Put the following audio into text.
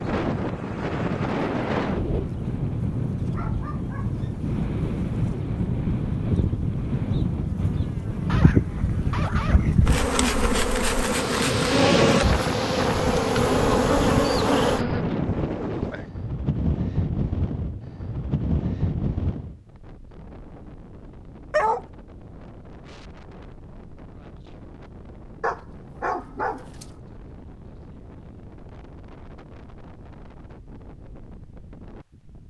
(no speech)